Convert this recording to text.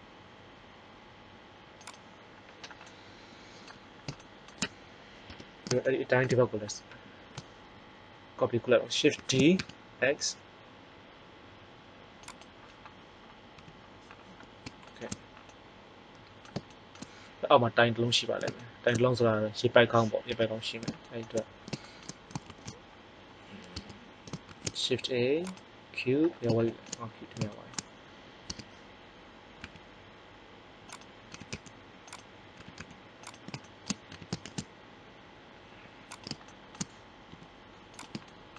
Edit time developers. Copy color. Shift D X. Okay. My time long she bale. Time long so she by combo. She by combo she. I do. Shift A. Q. Yeah, why? Okay, to me why.